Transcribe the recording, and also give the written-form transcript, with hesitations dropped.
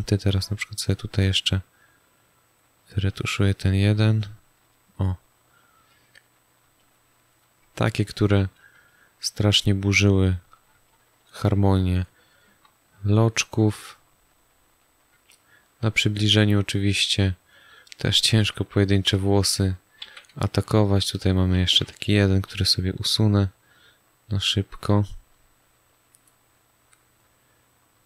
Teraz na przykład sobie tutaj jeszcze wyretuszuję ten jeden. O. Takie, które strasznie burzyły harmonię loczków. Na przybliżeniu oczywiście też ciężko pojedyncze włosy atakować. Tutaj mamy jeszcze taki jeden, który sobie usunę na szybko.